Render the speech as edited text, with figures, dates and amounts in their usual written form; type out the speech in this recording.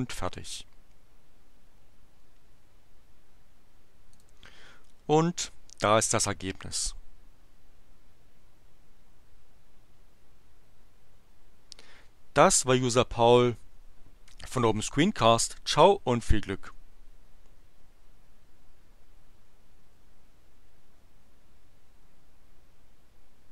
Und fertig. Und da ist das Ergebnis. Das war User Paul von Open Screencast. Ciao und viel Glück.